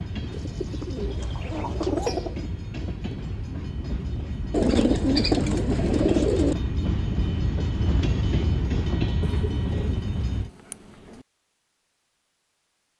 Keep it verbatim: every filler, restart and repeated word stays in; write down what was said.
(no speech)